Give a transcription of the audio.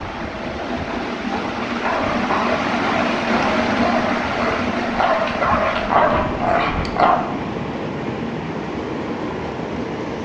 (no speech)